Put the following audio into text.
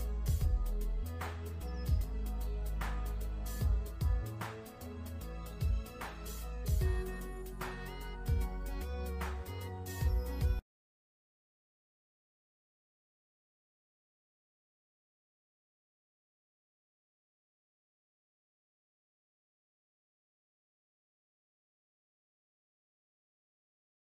(no speech)